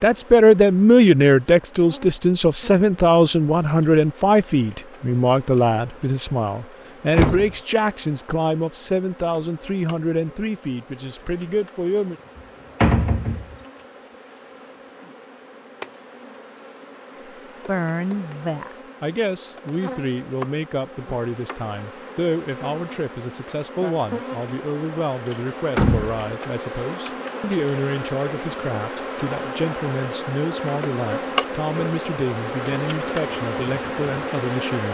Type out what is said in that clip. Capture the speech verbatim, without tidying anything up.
That's better than millionaire Dexter's distance of seven thousand one hundred five feet, remarked the lad with a smile. And it breaks Jackson's climb of seven thousand three hundred three feet, which is pretty good for your... Burn that. I guess we three will make up the party this time. Though if our trip is a successful one, I'll be overwhelmed with requests for rides, I suppose. The owner in charge of his craft, to that gentleman's no small delight, Tom and Mister Damon began an inspection of the electrical and other machinery.